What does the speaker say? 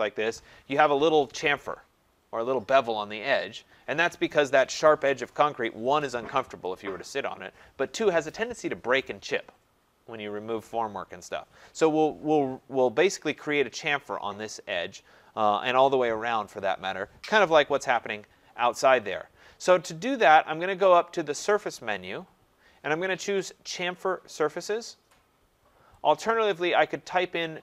like this, you have a little chamfer or a little bevel on the edge. And that's because that sharp edge of concrete, 1, is uncomfortable if you were to sit on it, but 2, has a tendency to break and chip when you remove formwork and stuff. So we'll basically create a chamfer on this edge and all the way around, for that matter, kind of like what's happening outside there. So to do that, I'm going to go up to the Surface menu, and I'm going to choose Chamfer Surfaces. Alternatively, I could type in